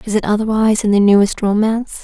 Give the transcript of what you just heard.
Is it otherwise in the newest romance?